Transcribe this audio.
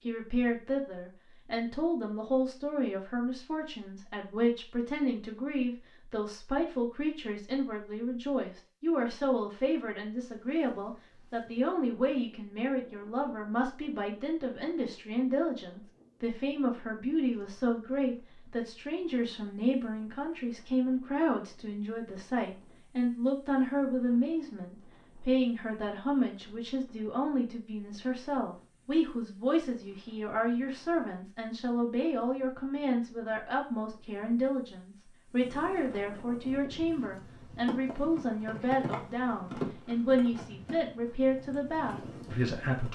He repaired thither, and told them the whole story of her misfortunes, at which, pretending to grieve, those spiteful creatures inwardly rejoiced. "You are so ill-favoured and disagreeable that the only way you can merit your lover must be by dint of industry and diligence." The fame of her beauty was so great that strangers from neighbouring countries came in crowds to enjoy the sight, and looked on her with amazement, paying her that homage which is due only to Venus herself. "We whose voices you hear are your servants, and shall obey all your commands with our utmost care and diligence. Retire therefore to your chamber, and repose on your bed of down, and when you see fit repair to the bath."